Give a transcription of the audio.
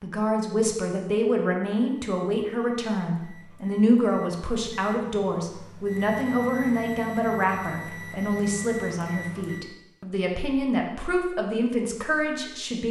The guards whispered that they would remain to await her return, and the new girl was pushed out of doors with nothing over her nightgown but a wrapper and only slippers on her feet. Of the opinion that proof of the infant's courage should be